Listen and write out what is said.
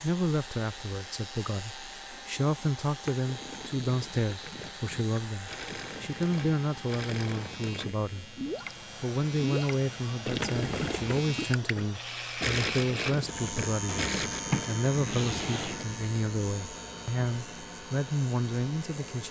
He never left her afterward, said Bogota. She often talked to them two downstairs, for she loved them. She couldn't bear not to love anyone who was about her. But when they went away from her bedside, she always turned to me, as if it was rest we could rot away, and never fell asleep in any other way. My hand led me wandering into the kitchen